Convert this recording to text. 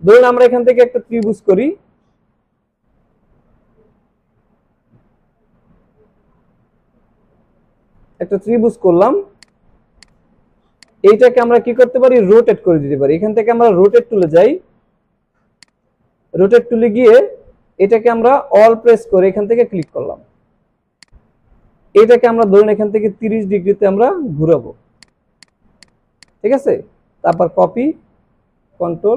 ধরুন আমরা এখান থেকে একটা ত্রিভুজ করি, একটা ত্রিভুজ করলাম, এইটাকে আমরা কি করতে পারি, রোটেট করে দিতে পারি। এখান থেকে আমরা রোটেট টুলে যাই, রোটেট টুলে গিয়ে এটাকে আমরা অল প্রেস করে এখান থেকে ক্লিক করলাম। এটাকে আমরা ধরুন এখান থেকে 30 ডিগ্রিতে আমরা ঘুরাবো, ঠিক আছে। তারপর কপি, কন্ট্রোল